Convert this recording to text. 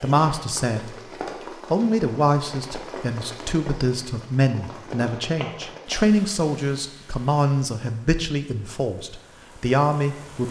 The Master said, "Only the wisest and stupidest of men never change." Training soldiers' commands are habitually enforced. The army will